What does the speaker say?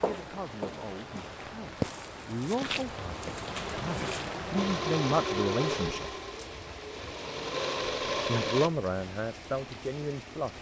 In the long run, I have felt a genuine flush